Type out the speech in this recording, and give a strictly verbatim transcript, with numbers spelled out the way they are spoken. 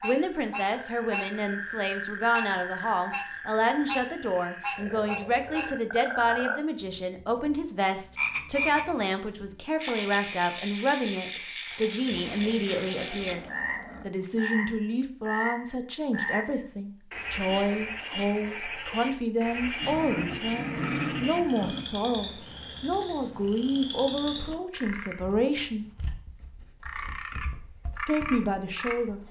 When the princess, her women, and slaves were gone out of the hall, Aladdin shut the door, and going directly to the dead body of the magician, opened his vest, took out the lamp which was carefully wrapped up, and rubbing it, the genie immediately appeared. The decision to leave France had changed everything. Joy, hope, confidence, all returned. No more sorrow, no more grief over approaching separation. Take me by the shoulder,